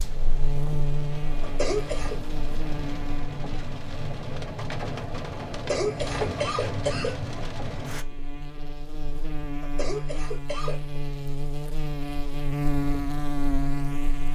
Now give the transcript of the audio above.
(no speech)